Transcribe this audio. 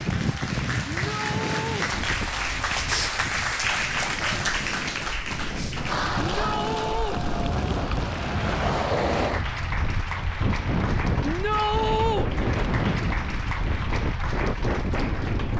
No!